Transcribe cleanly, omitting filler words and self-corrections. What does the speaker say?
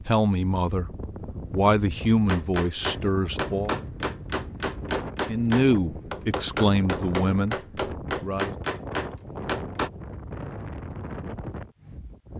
Tell me, mother, why the human voice stirs all. "Inu!" exclaimed the women, rising.